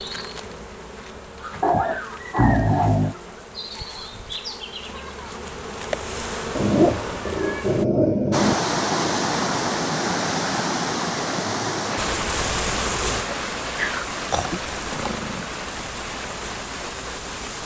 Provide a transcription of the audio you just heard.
(no speech)